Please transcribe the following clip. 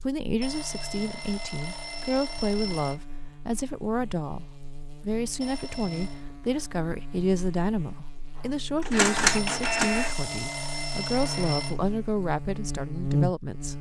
Between the ages of 16 and 18, girls play with love as if it were a doll. Very soon after 20, they discover it is a dynamo. In the short years between 16 and 20, a girl's love will undergo rapid and startling developments.